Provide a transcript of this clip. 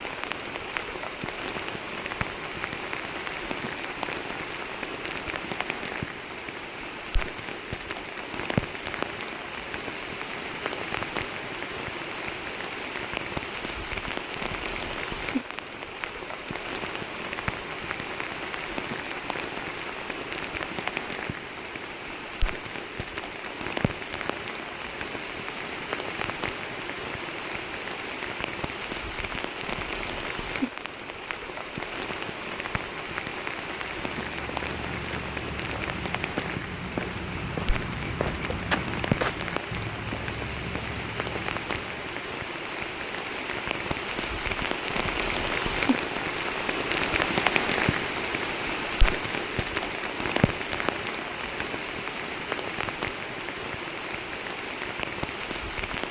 (no speech)